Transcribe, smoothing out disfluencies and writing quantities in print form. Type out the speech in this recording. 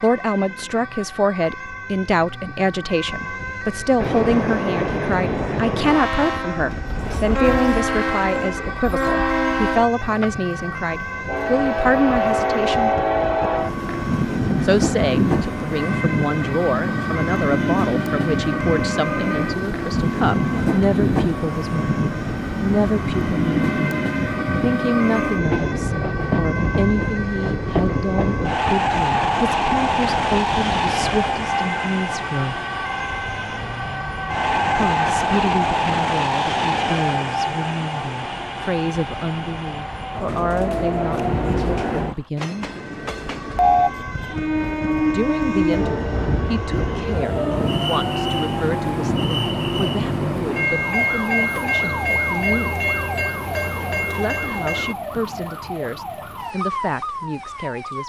Lord Elmwood struck his forehead in doubt and agitation, but still holding her hand, he cried, "I cannot part from her." Then, feeling this reply as equivocal, he fell upon his knees and cried, "Will you pardon my hesitation?" So saying, he took the ring from one drawer, and from another a bottle from which he poured something into a crystal cup. Never pupil was more beautiful, never pupil more beautiful, thinking nothing of himself or of anything he had done or could do. His path was open to the swiftest and greenest growth. Paul speedily became aware that these words were neither a phrase of unbelief, or are they not repeated from the beginning? During the interval, he took care once to refer to his life, for that would but weaken the impression that he knew. She left the house, she burst into tears, and the fact Mewks carried to his